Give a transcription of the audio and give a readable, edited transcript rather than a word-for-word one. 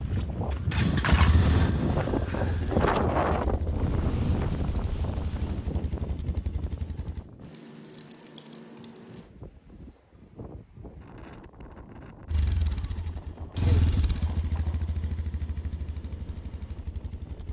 (no speech)